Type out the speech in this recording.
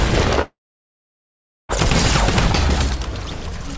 (no speech)